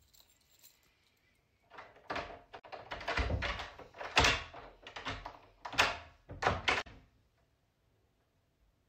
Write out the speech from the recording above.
(no speech)